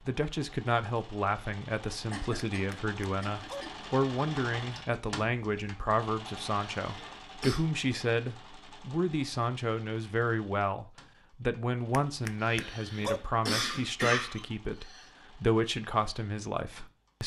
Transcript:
The Duchess could not help laughing at the simplicity of her duenna, or wondering at the language and proverbs of Sancho, to whom she said, "Worthy Sancho knows very well that when once a knight has made a promise he strives to keep it, though it should cost him his life."